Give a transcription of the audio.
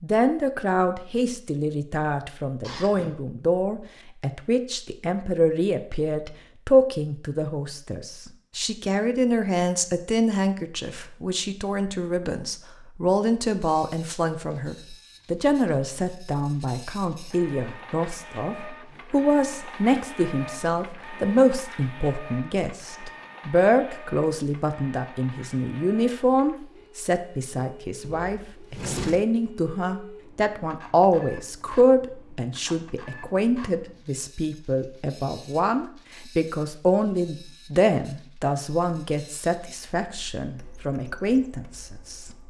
Then the crowd hastily retired from the drawing-room door, at which the emperor reappeared, talking to the hostess. She carried in her hands a thin handkerchief, which she tore into ribbons, rolled into a ball and flung from her. The general sat down by Count Ilya Rostov, who was, next to himself, the most important guest. Berg, closely buttoned up in his new uniform, sat beside his wife, explaining to her that one always could and should be acquainted with people above one, because only then does one get satisfaction from acquaintances.